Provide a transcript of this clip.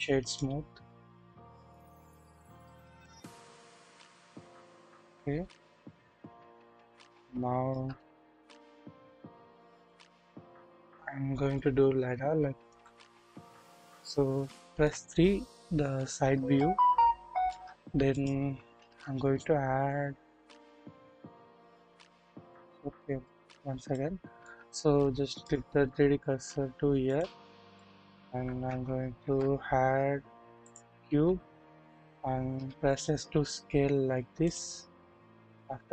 shade smooth. Okay, now I'm going to do ladder like so. Press 3 the side view, then I'm going to add, okay, once again, so just click the 3D cursor to here and I'm going to add cube and press S to scale like this. After